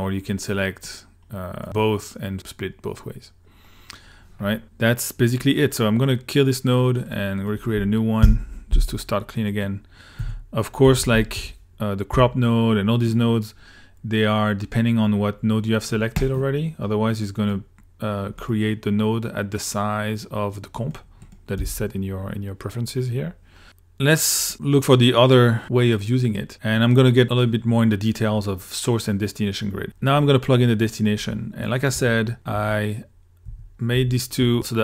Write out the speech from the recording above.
or you can select both and split both ways. Right, that's basically it. So I'm going to kill this node and recreate a new one just to start clean again. Of course, like the crop node and all these nodes, they are depending on what node you have selected already. Otherwise, it's going to create the node at the size of the comp that is set in your preferences here. Let's look for the other way of using it. And I'm going to get a little bit more in the details of source and destination grid. Now I'm going to plug in the destination. And like I said, I made these two so that